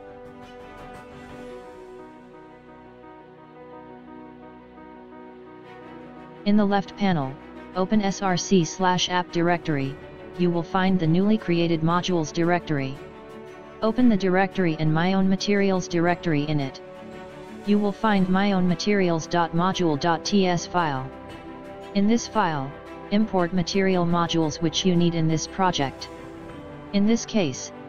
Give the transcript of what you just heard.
In the left panel, open src/app directory, you will find the newly created modules directory. Open the directory and My Own Materials directory in it. You will find myownmaterials.module.ts file. In this file, import material modules which you need in this project. In this case,